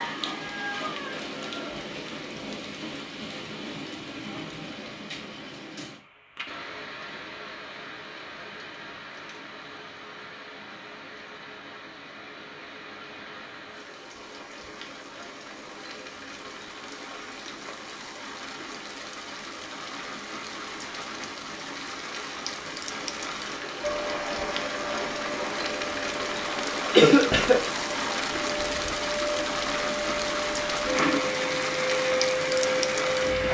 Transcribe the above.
(no speech)